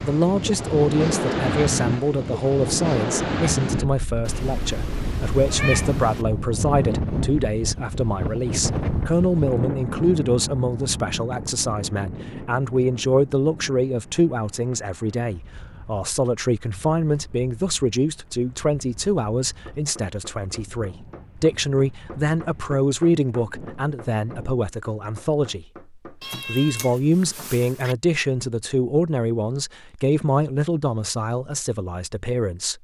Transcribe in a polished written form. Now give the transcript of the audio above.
The largest audience that ever assembled at the Hall of Science listened to my first lecture, at which Mr. Bradlow presided, 2 days after my release. Colonel Milman included us among the special exercise men, and we enjoyed the luxury of 2 outings every day, our solitary confinement being thus reduced to 22 hours instead of 23. Dictionary, then a prose reading book, and then a poetical anthology. These volumes, being an addition to the 2 ordinary ones, gave my little domicile a civilized appearance.